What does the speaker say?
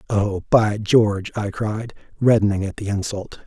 "Oh, by George," I cried, reddening at the insult.